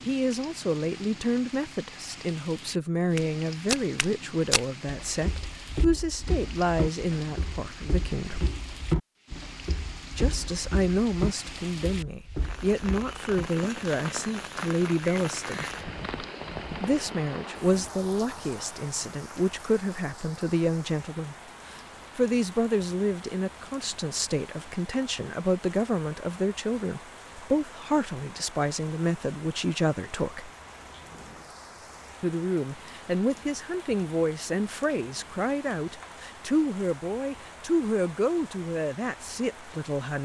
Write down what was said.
He is also lately turned Methodist in hopes of marrying a very rich widow of that sect, whose estate lies in that part of the kingdom. Justice I know must condemn me, yet not for the letter I sent to Lady Bellaston. This marriage was the luckiest incident which could have happened to the young gentleman, for these brothers lived in a constant state of contention about the government of their children, both heartily despising the method which each other took. To the room, and with his hunting voice and phrase cried out, "To her, boy, to her, go to her, that's it, little honey."